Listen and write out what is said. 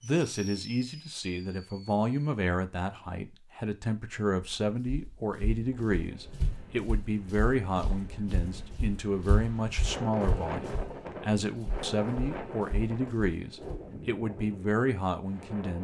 this, it is easy to see that if a volume of air at that height had a temperature of 70 or 80 degrees, it would be very hot when condensed into a very much smaller volume. As it was 70 or 80 degrees, it would be very hot when condensed